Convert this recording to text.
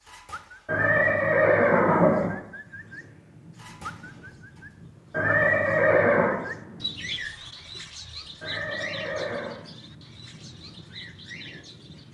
(no speech)